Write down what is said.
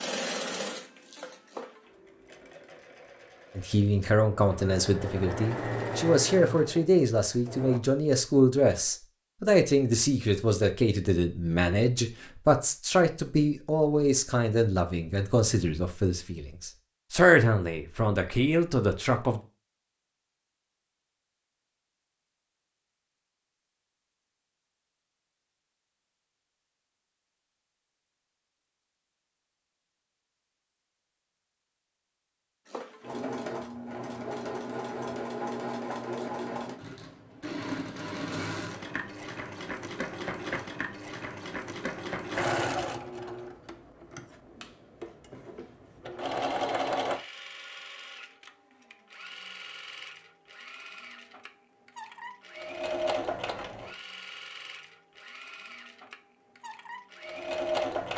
Heaving her own countenance with difficulty. She was here for 3 days last week to make Johnny a school dress. But I think the secret was that Katie didn't manage, but tried to be always kind and loving and considerate of Phil's feelings. Certainly, from the keel to the truck of...